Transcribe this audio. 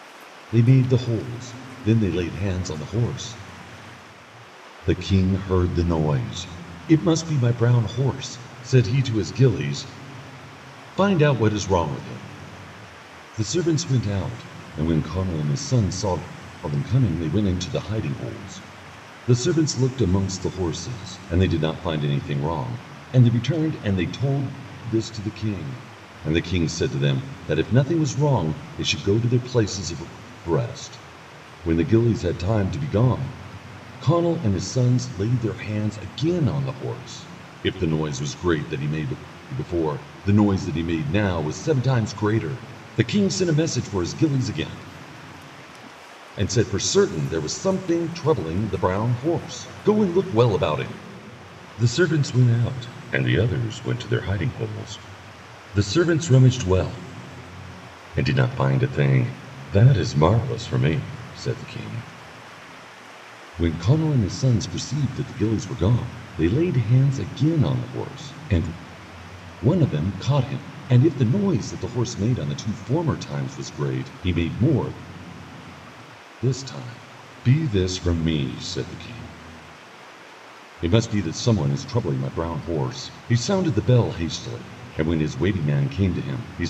They made the holes, then they laid hands on the horse. The king heard the noise. "It must be my brown horse," said he to his gillies. "Find out what is wrong with him." The servants went out, and when Conall and his son saw them coming, they went into the hiding holes. The servants looked amongst the horses, and they did not find anything wrong, and they returned and they told this to the king. And the king said to them that if nothing was wrong, they should go to their places of rest. When the gillies had time to be gone, Conall and his sons laid their hands again on the horse. If the noise was great that he made before, the noise that he made now was 7 times greater. The king sent a message for his gillies again, and said for certain there was something troubling the brown horse. "Go and look well about him." The servants went out, and the others went to their hiding holes. The servants rummaged well, and did not find a thing. "That is marvelous for me," said the king. When Conall and his sons perceived that the gillies were gone, they laid hands again on the horse, and one of them caught him. And if the noise that the horse made on the 2 former times was great, he made more this time. "Be this from me," said the king. "It must be that someone is troubling my brown horse." He sounded the bell hastily, and when his waiting man came to him, he